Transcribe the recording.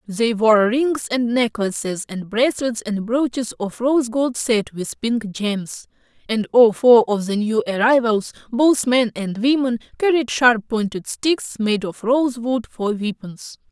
They wore rings and necklaces and bracelets and brooches of rose gold set with pink gems. And all 4 of the new arrivals, both men and women, carried sharp-pointed sticks made of rosewood for weapons.